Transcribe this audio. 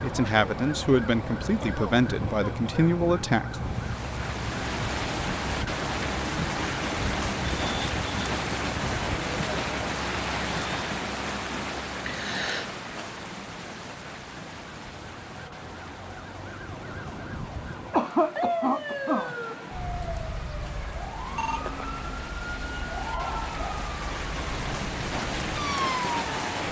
its inhabitants who had been completely prevented by the continual attacks.